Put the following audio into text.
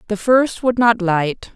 The first would not light.